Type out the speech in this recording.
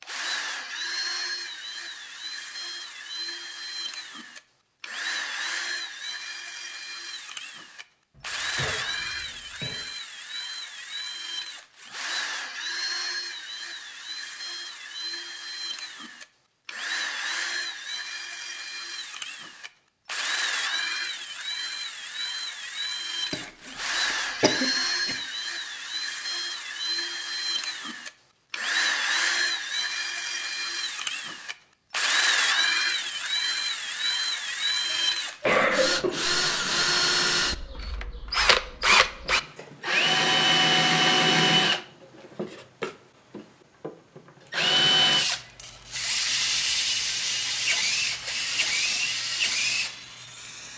(no speech)